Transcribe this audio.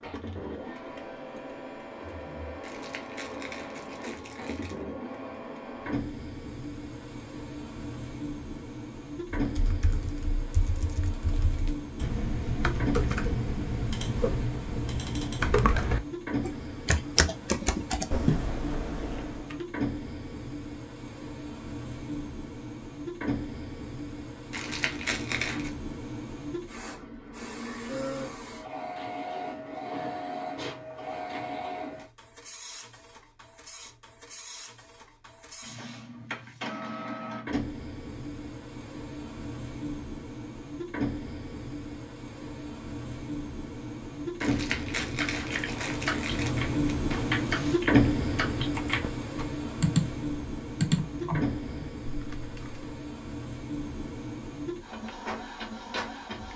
(no speech)